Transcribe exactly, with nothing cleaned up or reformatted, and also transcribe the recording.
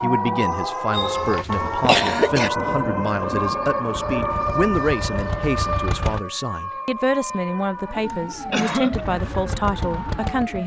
He would begin his final spurt and, if possible, finish the hundred miles at his utmost speed, win the race, and then hasten to his father's side. The advertisement in one of the papers and was tempted by the false title, A Country